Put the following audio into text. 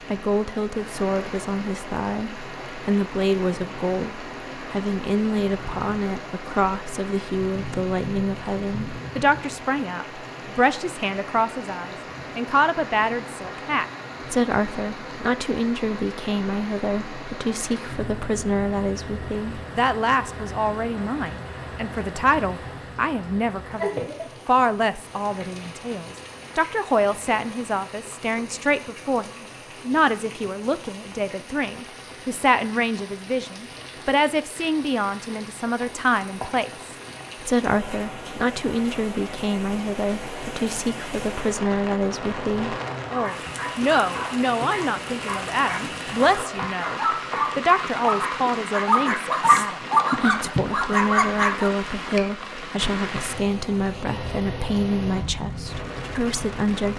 A gold-hilted sword was on his thigh, and the blade was of gold, having inlaid upon it a cross of the hue of the lightning of heaven. The doctor sprang up, brushed his hand across his eyes, and caught up a battered silk hat. Said Arthur, "Not to injure thee came I hither, but to seek for the prisoner that is with thee." That last was already mine, and for the title, I have never coveted it, far less all that it entails. Dr. Hoyle sat in his office, staring straight before him, not as if he were looking at David Thring, who sat in range of his vision, but as if seeing beyond him into some other time and place. Said Arthur, "Not to injure thee came I hither, but to seek for the prisoner that is with thee." "Oh, no, I'm not thinking of Adam. Bless you, no." The doctor always called his little namesake Adam. "Henceforth, whenever I go up a hill, I shall have a scant in my breath and a pain in my chest. Cursed ungentle